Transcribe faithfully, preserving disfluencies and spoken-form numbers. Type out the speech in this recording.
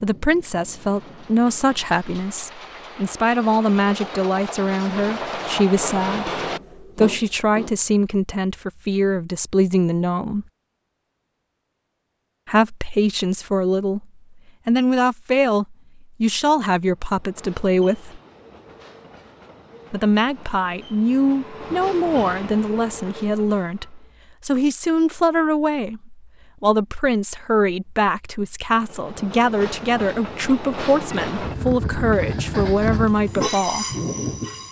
But the princess felt no such happiness. In spite of all the magic delights around her, she was sad, though she tried to seem content for fear of displeasing the gnome. "Have patience for a little, and then without fail you shall have your puppets to play with." But the magpie knew no more than the lesson he had learnt, so he soon fluttered away, while the prince hurried back to his castle to gather together a troop of horsemen full of courage for whatever might befall.